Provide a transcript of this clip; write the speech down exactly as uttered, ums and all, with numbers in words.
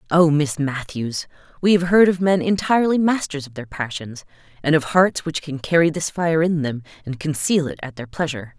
Oh, Miss Matthews, we have heard of men entirely masters of their passions, and of hearts which can carry this fire in them and conceal it at their pleasure.